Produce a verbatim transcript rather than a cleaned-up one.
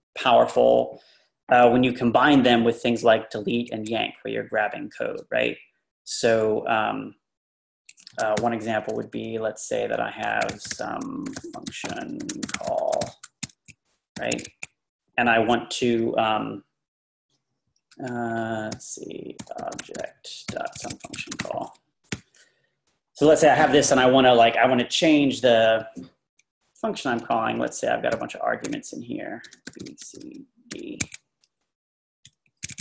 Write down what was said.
powerful uh, when you combine them with things like delete and yank, where you're grabbing code, right? So um, uh, one example would be, let's say that I have some function call, right? And I want to, um, uh, let's see, object dot some function call. So let's say I have this and I want to like, I want to change the function I'm calling. Let's say I've got a bunch of arguments in here, B, C, D.